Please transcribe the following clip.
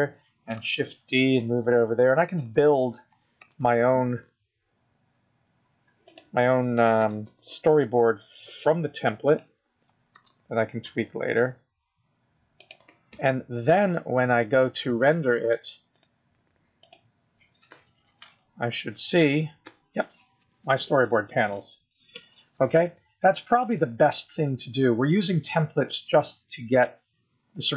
and Shift D and move it over there, and I can build my own storyboard from the template that I can tweak later. And then when I go to render it, I should see, yep, my storyboard panels. Okay, that's probably the best thing to do. We're using templates just to get